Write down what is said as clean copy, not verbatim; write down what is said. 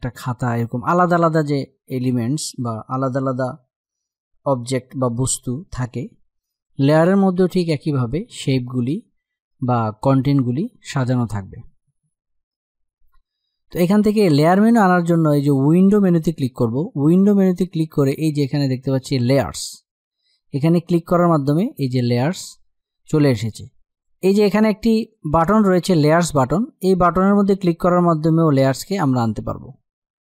একটা খাতা, এরকম আলাদা আলাদা যে এলিমেন্টস বা আলাদা আলাদা অবজেক্ট বা বস্তু থাকে, লেয়ারের মধ্যেও ঠিক একইভাবে শেপগুলি বা কন্টেন্টগুলি সাজানো থাকবে। তো এখান থেকে লেয়ার মেনু আনার জন্য এই যে উইন্ডো মেনুতে ক্লিক করব। উইন্ডো মেনুতে ক্লিক করে এই যে এখানে দেখতে পাচ্ছি লেয়ার্স, এখানে ক্লিক করার মাধ্যমে এই যে লেয়ার্স চলে এসেছে। এই যে এখানে একটি বাটন রয়েছে লেয়ার্স বাটন, এই বাটনের মধ্যে ক্লিক করার মাধ্যমেও লেয়ার্সকে আমরা আনতে পারবো।